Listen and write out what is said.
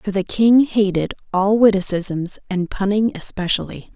for the king hated all witticisms and punning especially.